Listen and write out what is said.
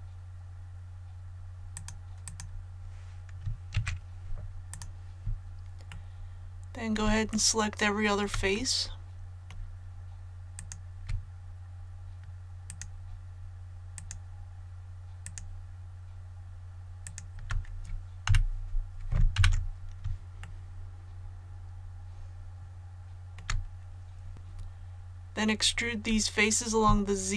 Then go ahead and select every other face. Then extrude these faces along the Z